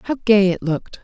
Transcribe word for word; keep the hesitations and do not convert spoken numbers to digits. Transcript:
How gay it looked!